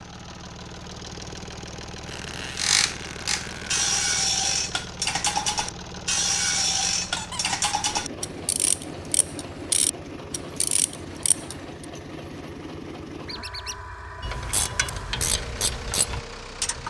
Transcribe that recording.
(no speech)